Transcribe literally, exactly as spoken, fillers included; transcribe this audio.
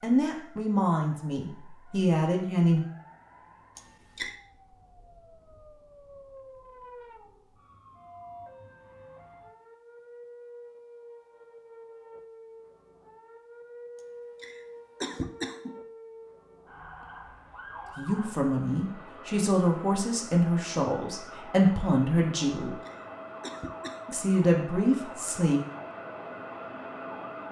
And that reminds me, he added, handing you for money. She sold her horses and her shawls, and pawned her jewel. Succeeded a brief sleep